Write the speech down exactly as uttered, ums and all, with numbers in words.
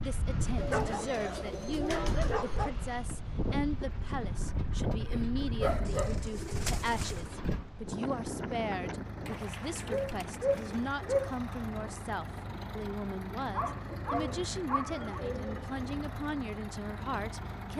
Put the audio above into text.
This attempt deserves that you, the princess, and the palace should be immediately reduced to ashes. But you are spared, because this request does not come from yourself. The woman was. The magician went at night, and plunging a poniard into her heart,